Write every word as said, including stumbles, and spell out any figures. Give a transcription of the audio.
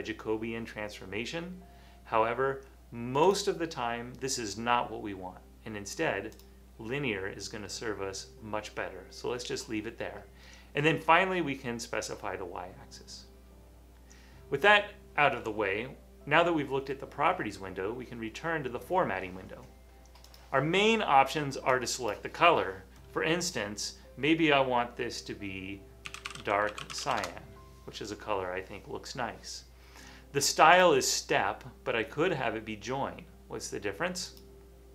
Jacobian transformation. However, most of the time, this is not what we want. And instead, linear is going to serve us much better. So let's just leave it there. And then finally, we can specify the y-axis. With that out of the way, now that we've looked at the properties window, we can return to the formatting window. Our main options are to select the color. For instance, maybe I want this to be dark cyan, which is a color I think looks nice. The style is step, but I could have it be join. What's the difference?